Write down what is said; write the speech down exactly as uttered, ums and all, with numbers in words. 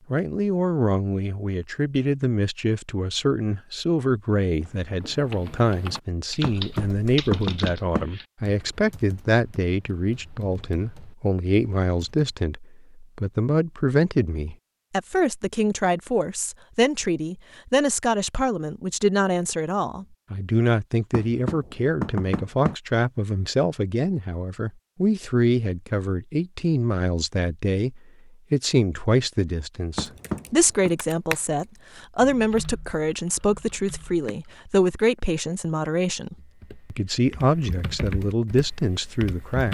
Rightly or wrongly, we attributed the mischief to a certain silver gray that had several times been seen in the neighborhood that autumn. I expected that day to reach Dalton, only eight miles distant, but the mud prevented me. At first the king tried force, then treaty, then a Scottish parliament, which did not answer at all. I do not think that he ever cared to make a fox-trap of himself again, however. We three had covered eighteen miles that day. It seemed twice the distance. This great example set, other members took courage and spoke the truth freely, though with great patience and moderation. I could see objects at a little distance through the cracks.